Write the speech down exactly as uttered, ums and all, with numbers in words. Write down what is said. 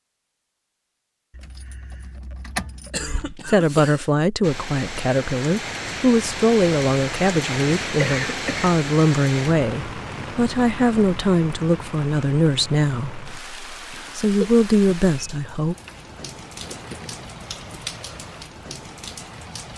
said a butterfly to a quiet caterpillar who was strolling along a cabbage root in her odd lumbering way. "But I have no time to look for another nurse now. So you will do your best, I hope."